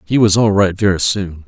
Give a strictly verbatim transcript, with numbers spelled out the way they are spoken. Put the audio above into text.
He was all right very soon.